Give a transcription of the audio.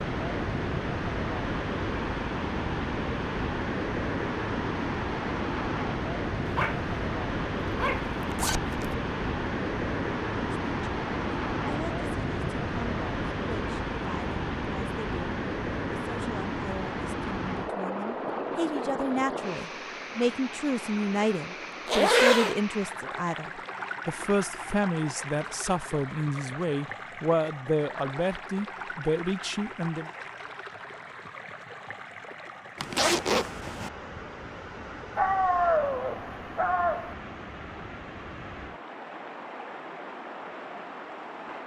Hate each other naturally, making truce and uniting the asserted interests of either. The first families that suffered in this way were the Alberti, the Ricci, and the...